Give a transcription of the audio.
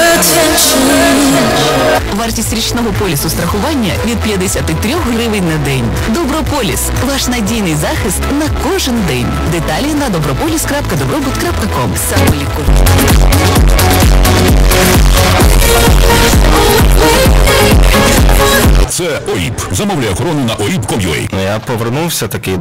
Вартість річного полісу страхування від 53 гривень на день. Доброполіс – ваш надійний захист на кожен день. Деталі на dobropolis.dobrobut.com. Самолікування. Це ОІП. Замовляй охорону на oip.com.ua. Я повернувся такий